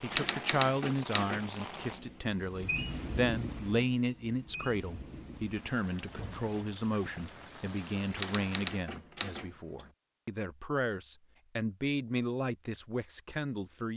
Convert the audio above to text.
He took the child in his arms and kissed it tenderly. Then, laying it in its cradle, he determined to control his emotion and began to reign again as before. Their prayers, and bade me light this wax candle for